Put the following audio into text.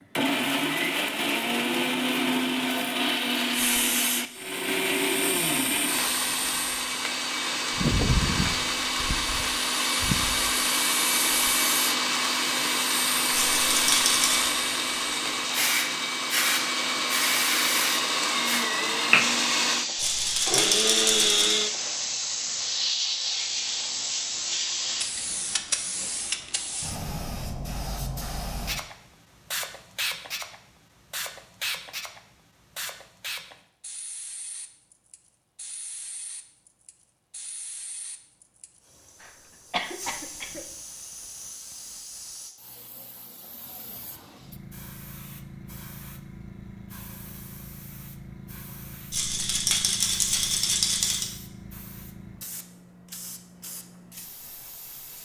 (no speech)